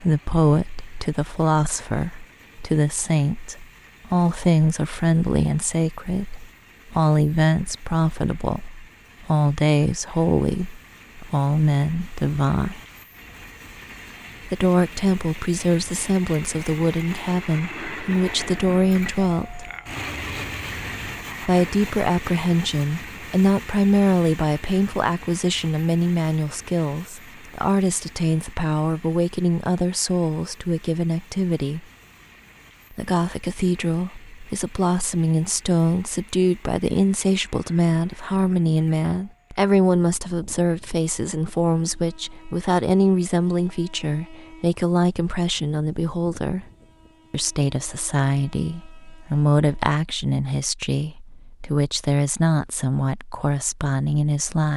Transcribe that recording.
the poet to the philosopher to the saint, all things are friendly and sacred, all events profitable, all days holy, all men divine. The Doric temple preserves the semblance of the wooden cabin in which the Dorian dwelt. By a deeper apprehension, and not primarily by a painful acquisition of many manual skills, the artist attains the power of awakening other souls to a given activity. The Gothic cathedral is a blossoming in stone subdued by the insatiable demand of harmony in man. Everyone must have observed faces and forms which, without any resembling feature, make a like impression on the beholder. Their state of society, or mode of action in history, to which there is not somewhat corresponding in his life.